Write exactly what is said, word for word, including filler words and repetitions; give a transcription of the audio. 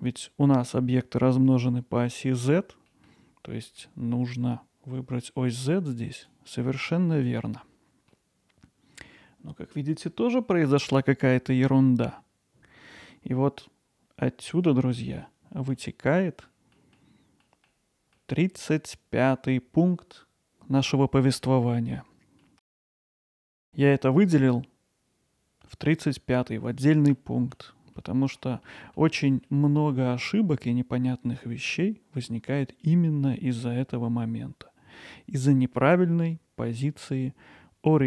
ведь у нас объекты размножены по оси z, то есть нужно выбрать ось z здесь. Совершенно верно. Но, как видите, тоже произошла какая-то ерунда. И вот отсюда, друзья, вытекает тридцать пятый пункт нашего повествования. Я это выделил в тридцать пятый, в отдельный пункт, потому что очень много ошибок и непонятных вещей возникает именно из-за этого момента, из-за неправильной позиции ориентации.